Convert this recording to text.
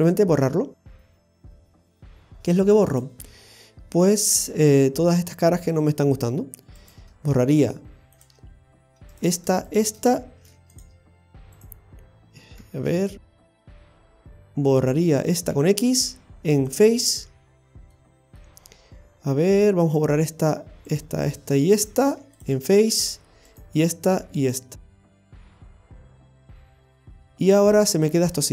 simplemente borrarlo. ¿Qué es lo que borro? Pues todas estas caras que no me están gustando. Borraría esta. A ver. Borraría esta con X en Face. A ver, vamos a borrar esta y esta en Face. Y esta y esta. Y ahora se me queda esto así.